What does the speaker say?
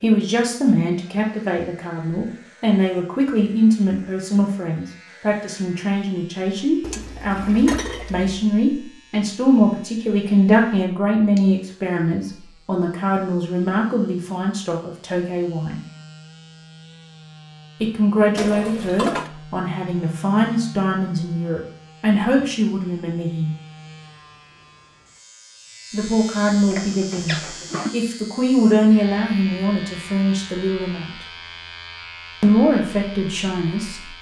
He was just the man to captivate the cardinal, and they were quickly intimate personal friends, practicing transmutation, alchemy, masonry, and still more particularly conducting a great many experiments on the cardinal's remarkably fine stock of Tokay wine. It congratulated her on having the finest diamonds in Europe, and hoped she would remember him. The poor cardinal begged him, if the queen would only allow him the honour to furnish the little amount. The more affected shyness